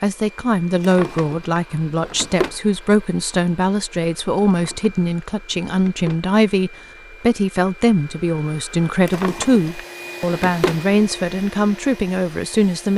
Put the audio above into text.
As they climbed the low, broad, lichen-blotched steps whose broken stone balustrades were almost hidden in clutching, untrimmed ivy, Betty felt them to be almost incredible too. All abandoned Rainsford had come trooping over as soon as the